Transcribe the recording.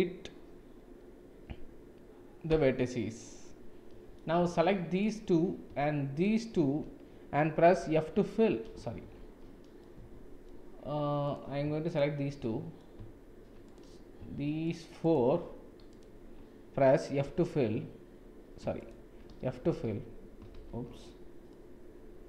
the vertices. Now select these two and press F to fill. Sorry, I am going to select these two, these 4, press F to fill. Sorry, F to fill. Oops.